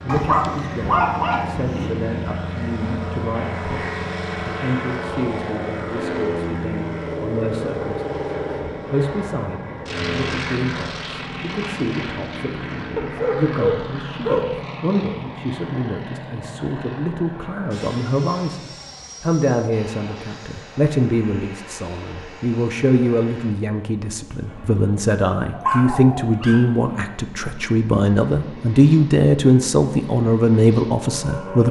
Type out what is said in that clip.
Look at this guy, sends the net up to right. The angel sees what their discourse with them on their circumstances. Close beside, look at the impulse. She could see the tops of the golden shields. One day, she suddenly noticed a sort of little cloud on the horizon. Come down here, son of Captain. Let him be released, Solomon. We will show you a little Yankee discipline. Villain, said I, do you think to redeem one act of treachery by another? And do you dare to insult the honor of a naval officer with